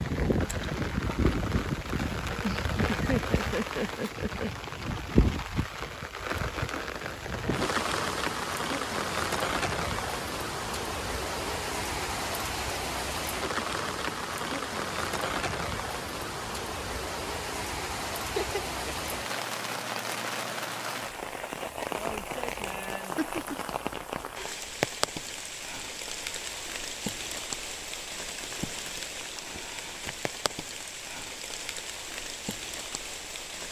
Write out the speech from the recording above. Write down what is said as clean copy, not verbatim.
(no speech)